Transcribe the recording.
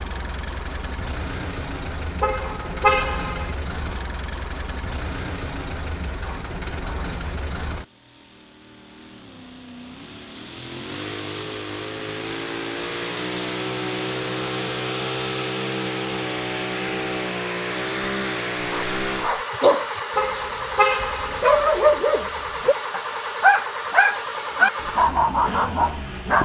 (no speech)